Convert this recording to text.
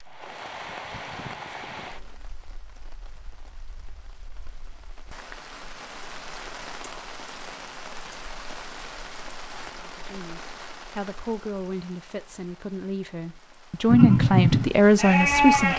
how the call girl went into fits and he couldn't leave her. Joyner claimed the Arizona Swiss